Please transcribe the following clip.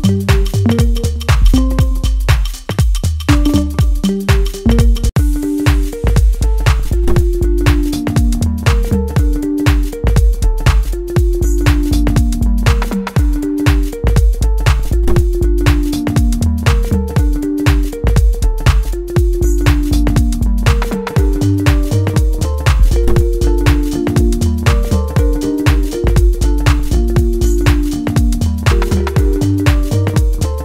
(no speech)